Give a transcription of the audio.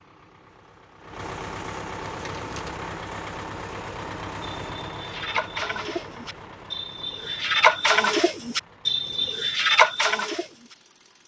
(no speech)